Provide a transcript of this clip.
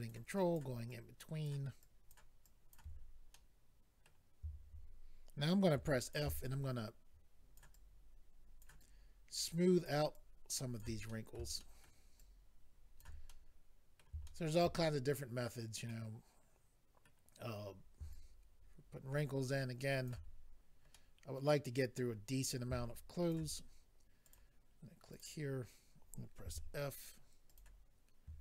control, going in between. Now I'm going to press F and I'm going to smooth out some of these wrinkles. So there's all kinds of different methods, you know, putting wrinkles in. Again, I would like to get through a decent amount of clothes. I'm going to click here and press F.